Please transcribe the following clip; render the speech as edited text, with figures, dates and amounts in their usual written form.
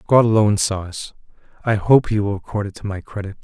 God alone saw us. I hope He will accord it to my credit.